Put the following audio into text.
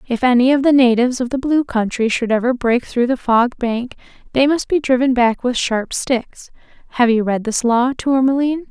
If any of the natives of the Blue Country should ever break through the fog bank, they must be driven back with sharp sticks. Have you read this law, Tourmaline?